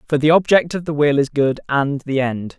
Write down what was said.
For the object of the will is good and the end.